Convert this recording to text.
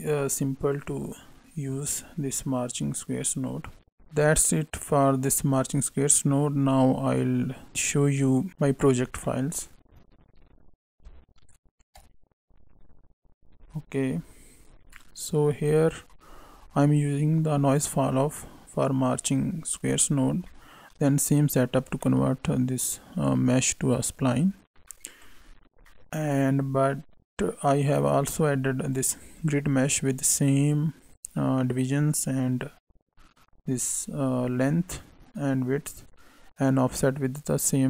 simple to use this marching squares node. That's it for this marching squares node. Now I'll show you my project files. Okay, so here I'm using the noise fall off for marching squares node, then same setup to convert this mesh to a spline, but I have also added this grid mesh with the same divisions and this length and width, and offset with the same